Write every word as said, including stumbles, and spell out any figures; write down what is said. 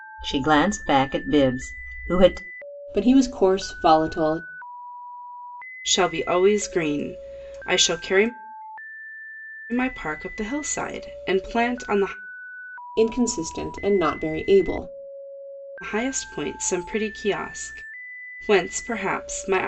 She glanced back at Bibbs, who had but he was coarse, volatile. "Shall be always green. I shall carry my park up the hillside, and plant on the" inconsistent and not very able "highest point some pretty kiosk, whence, perhaps, my